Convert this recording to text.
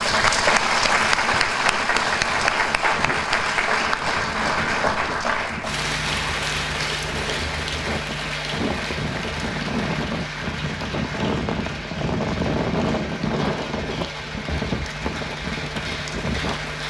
(no speech)